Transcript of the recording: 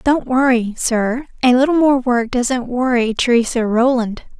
Don't worry, sir. A little more work doesn't worry Teresa Rowland.